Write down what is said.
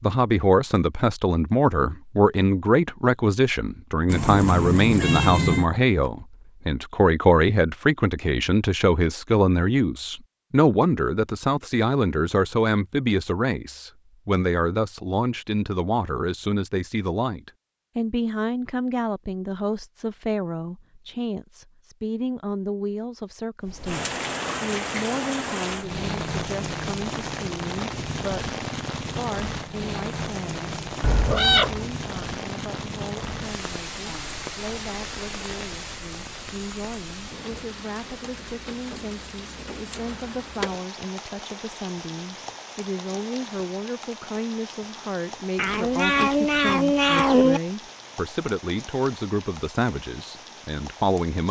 The hobby horse and the pestle and mortar were in great requisition during the time I remained in the house of Marheyo, and Kory Kory had frequent occasion to show his skill in their use. No wonder that the South Sea Islanders are so amphibious a race, when they are thus launched into the water as soon as they see the light. And behind come galloping the hosts of Pharaoh, Chance, speeding on the wheels of Circumstance, who is more than kind in when he suggests coming to see me, but Barth, in like plans, during time in a buttonhole of Cranwages, lay back luxuriously, enjoying, with his rapidly quickening senses, the scent of the flowers and the touch of the sunbeams. It is only her wonderful kindness of heart makes her offer to come, Miss Gray. Precipitately towards the group of the savages, and following him